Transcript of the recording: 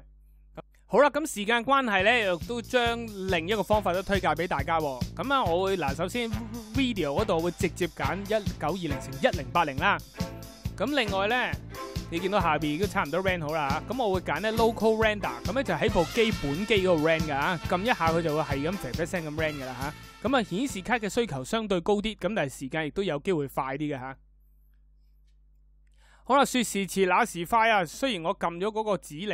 好啦，咁時間關係咧，亦都將另一個方法都推介俾大家。咁啊，我會首先 video 嗰度會直接揀1920乘1080啦。咁另外咧，你見到下邊都差唔多 render 好啦嚇。咁我會揀咧 local render， 咁咧就喺部機本機嗰個 render 噶嚇，撳一下佢就會係咁啡聲咁 render 噶啦嚇。咁啊，顯示卡嘅需求相對高啲，咁但係時間亦都有機會快啲嘅嚇。好啦，說時遲那時快啊！雖然我撳咗嗰個指令。